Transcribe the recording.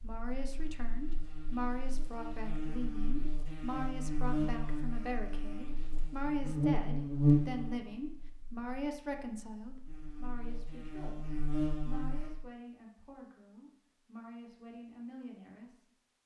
Marius returned. Marius brought back Lenin. Marius brought back from a barricade. Marius dead, then living. Marius reconciled. Marius betrothed. Marius wedding a poor girl. Marius wedding a millionairess.